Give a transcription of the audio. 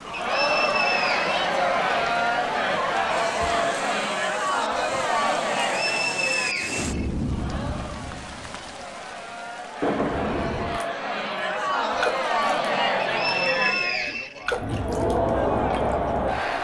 (no speech)